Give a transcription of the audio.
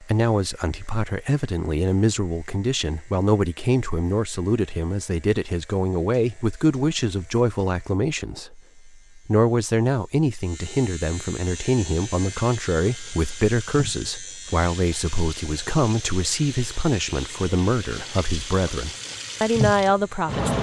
And now was Antipater evidently in a miserable condition, while nobody came to him nor saluted him as they did at his going away, with good wishes of joyful acclamations. Nor was there now anything to hinder them from entertaining him, on the contrary, with bitter curses, while they supposed he was come to receive his punishment for the murder of his brethren. I deny all the prophets.